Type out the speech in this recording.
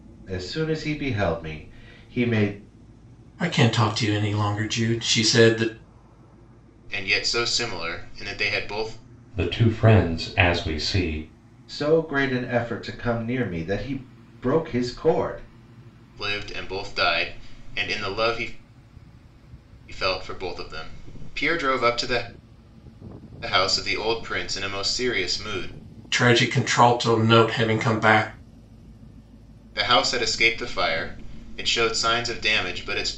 As soon as he beheld me, he made... "I can't talk to you any longer, Jude. She said that..." And yet so similar, in that they had both... The two friends, as we see... So great an effort to come near me that he broke his cord. Lived and both died, and in the love he felt for both of them. Pierre drove up to the house of the old prince in a most serious mood. Tragic contralto note having come back. The house had escaped the fire. It showed signs of damage, but its